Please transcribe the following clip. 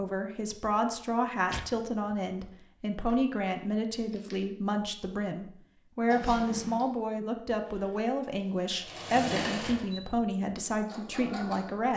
over, his broad straw hat tilted on end, and Pony Grant meditatively munched the brim, whereupon the small boy looked up with a wail of anguish, evidently thinking the pony had decided to treat him like a rat.